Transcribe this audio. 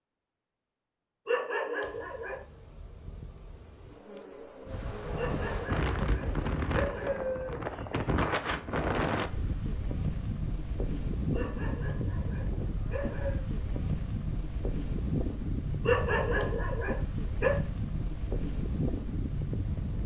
(no speech)